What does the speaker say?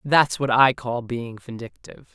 That's what I call being vindictive.